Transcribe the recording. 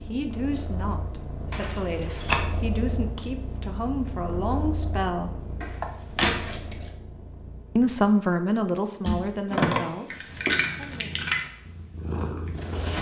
He does not, said the ladies. He doesn't keep to home for a long spell. Some vermin a little smaller than themselves